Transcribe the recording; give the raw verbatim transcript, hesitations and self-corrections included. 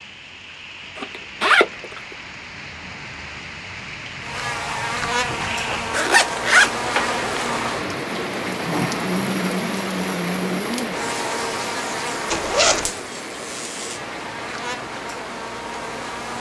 (no speech)